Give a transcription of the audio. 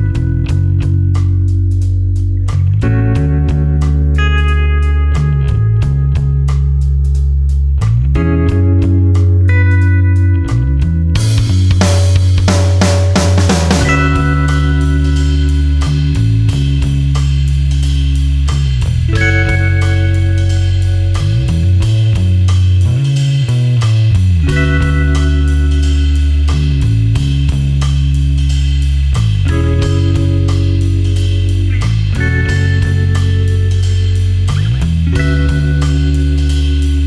(no speech)